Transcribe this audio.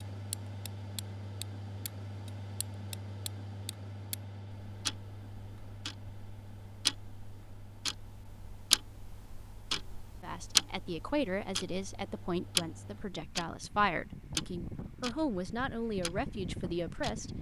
At the equator as it is at the point whence the projectile is fired. Her home was not only a refuge for the oppressed,